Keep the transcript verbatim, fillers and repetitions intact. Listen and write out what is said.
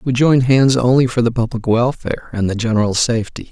We join hands only for the public welfare and the general safety.